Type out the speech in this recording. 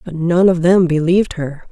but none of them believed her.